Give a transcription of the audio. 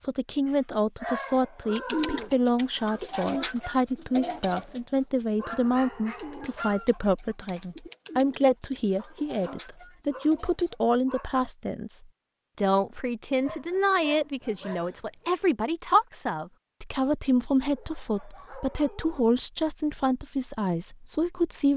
So the king went out to the sword tree and picked a long sharp sword and tied it to his belt and went away to the mountains to fight the purple dragon. "I'm glad to hear," he added, "that you put it all in the past tense." "Don't pretend to deny it, because you know it's what everybody talks of." It covered him from head to foot, but had 2 holes just in front of his eyes, so he could see